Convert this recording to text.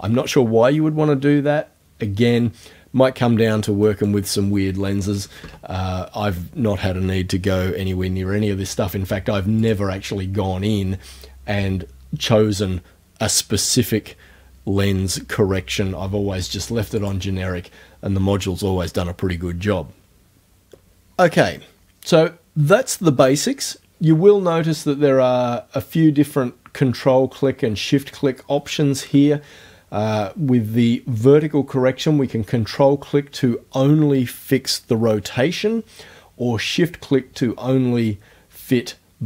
I'm not sure why you would want to do that. Again, might come down to working with some weird lenses. I've not had a need to go anywhere near any of this stuff. In fact, I've never actually gone in and chosen a specific lens correction. I've always just left it on generic, and the module's always done a pretty good job. Okay, so that's the basics. You will notice that there are a few different control click and shift click options here. With the vertical correction, we can control click to only fix the rotation, or shift click to only fit